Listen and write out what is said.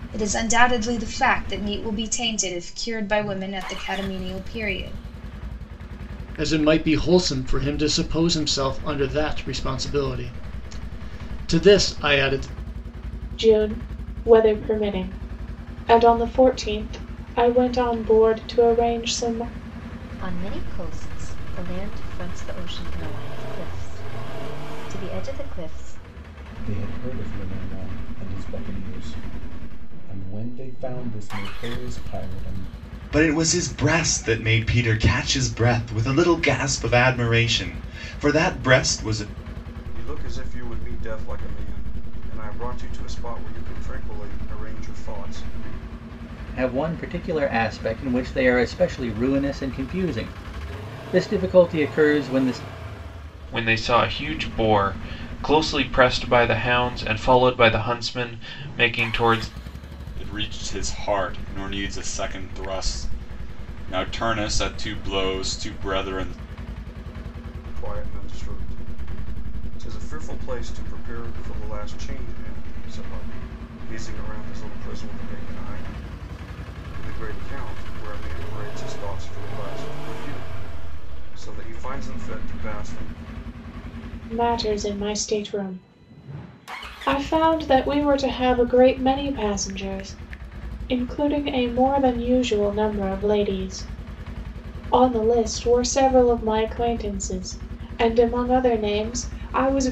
It is undoubtedly the fact that meat will be tainted if cured by women at the catamenial period. As it might be wholesome for him to suppose himself under that responsibility. To this I added, June, weather permitting. And on the 14th, I went on board to arrange some... On many coasts, the land fronts the ocean in a line of cliffs. To the edge of the cliffs, they had heard of Lenormand and his buccaneers, and when they found this notorious pirate and... But it was his breast that made Peter catch his breath with a little gasp of admiration, for that breast was a... You look as if you would meet death like a man, and I have brought you to a spot where you can tranquilly arrange your thoughts. Have one particular aspect in which they are especially ruinous and confusing. This difficulty occurs when they saw a huge boar, closely pressed by the hounds and followed by the huntsmen, making towards... It reached his heart, nor needs a second thrust. Now Turnus at 2 blows, 2 brethren... Quiet and undisturbed. 'Tis a fearful place to prepare for the last chain hand, said Harvey, gazing around his little prison with a vacant eye. In the great account, where a man parades his thoughts for the last review, so that he finds them fit to pass them. Matters in my stateroom. I found that we were to have a great many passengers, including a more than usual number of ladies. On the list were several of my acquaintances, and among other names, I was